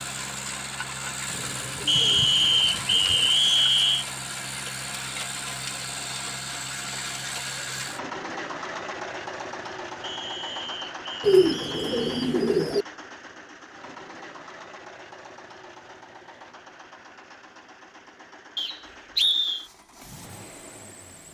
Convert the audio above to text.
(no speech)